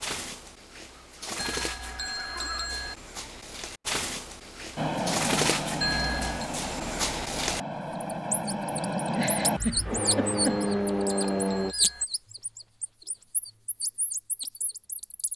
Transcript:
(no speech)